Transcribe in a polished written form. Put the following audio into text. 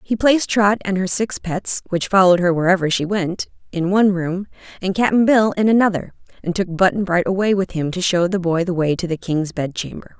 He placed Trot and her 6 pets, which followed her wherever she went, in one room, and Cap'n Bill in another, and took Button-Bright away with him to show the boy the way to the king's bedchamber.